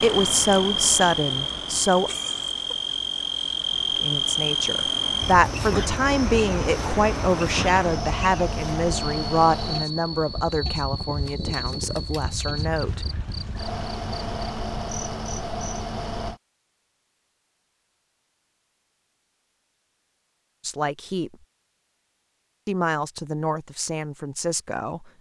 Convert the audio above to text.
It was so sudden, so in its nature, that for the time being it quite overshadowed the havoc and misery wrought in a number of other California towns of lesser note. Like heat. 50 miles to the north of San Francisco,